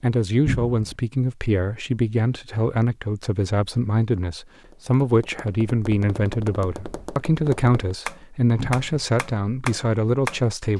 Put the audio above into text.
And as usual, when speaking of Pierre, she began to tell anecdotes of his absent-mindedness, some of which had even been invented about him. Talking to the Countess, and Natasha sat down beside a little chess table